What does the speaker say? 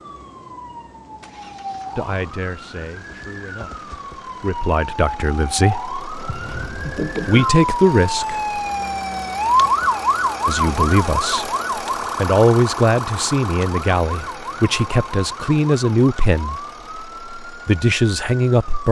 I dare say, true enough, replied Dr. Livesey. We take the risk, as you believe us, and always glad to see me in the galley, which he kept as clean as a new pin, the dishes hanging up